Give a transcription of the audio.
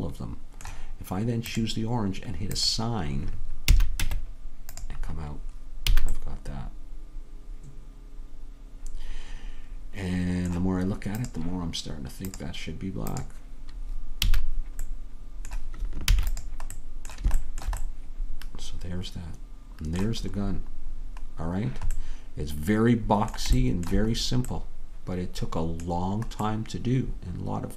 of them. If I then choose the orange and hit assign and come out, I've got that. And the more I look at it, the more I'm starting to think that should be black. So there's that. And there's the gun. All right? It's very boxy and very simple, but it took a long time to do and a lot of